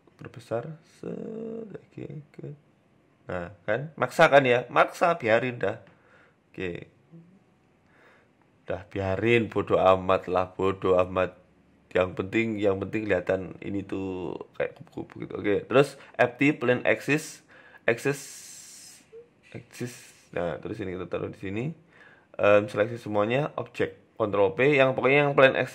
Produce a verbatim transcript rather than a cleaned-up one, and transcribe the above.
perbesar oke oke. Nah kan maksa kan ya, maksa, biarin dah. Oke, dah biarin, bodoh amat lah, bodoh amat. Yang penting yang penting kelihatan ini tuh kayak kupu-kupu gitu. Oke, terus F T plain axis axis axis. Nah terus ini kita taruh di sini. Um, seleksi semuanya, objek, Ctrl P, yang pokoknya yang plain axis